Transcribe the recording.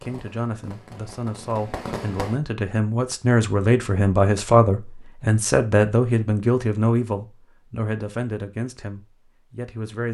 came to Jonathan, the son of Saul, and lamented to him what snares were laid for him by his father, and said that though he had been guilty of no evil, nor had offended against him, yet he was very